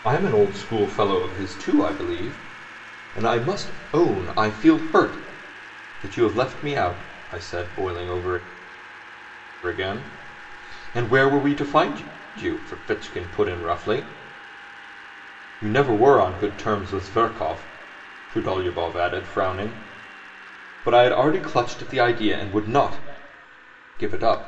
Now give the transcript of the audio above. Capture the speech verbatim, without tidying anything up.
I am an old school fellow of his too, I believe, and I must own I feel hurt that you have left me out, I said, boiling over it again. And where were we to find you? Ferfitchkin put in roughly. You never were on good terms with Zverkov, Trudolyubov added, frowning. But I had already clutched at the idea and would not give it up.